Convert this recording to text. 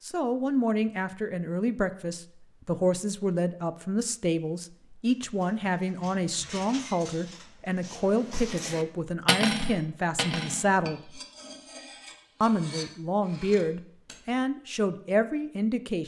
So one morning after an early breakfast, the horses were led up from the stables, each one having on a strong halter and a coiled picket rope with an iron pin fastened to the saddle. Haman, the long beard, and showed every indication